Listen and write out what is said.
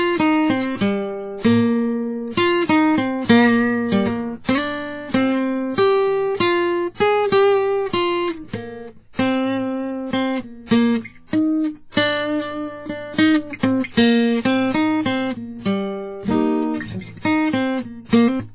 (no speech)